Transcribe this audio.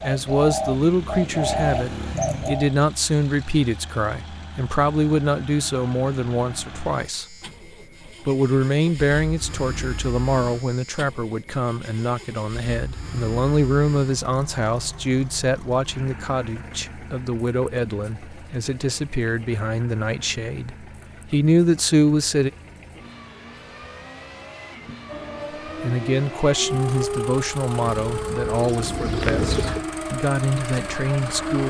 As was the little creature's habit, it did not soon repeat its cry, and probably would not do so more than once or twice, but would remain bearing its torture till the morrow, when the trapper would come and knock it on the head. In the lonely room of his aunt's house, Jude sat watching the cottage of the widow Edlin as it disappeared behind the night shade. He knew that Sue was sitting and again questioned his devotional motto that all was for the best. He got into that training school